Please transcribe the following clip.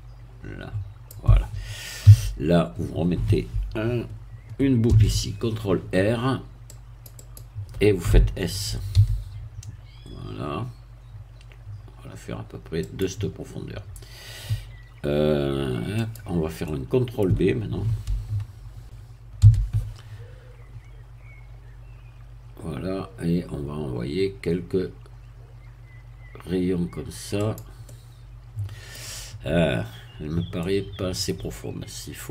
Là, voilà. Là, vous remettez une boucle ici, CTRL R, et vous faites S. Voilà. On va faire à peu près de cette profondeur. On va faire un CTRL B maintenant. Voilà, et on va envoyer quelques rayons comme ça. Elle me paraît pas assez profonde. S'il faut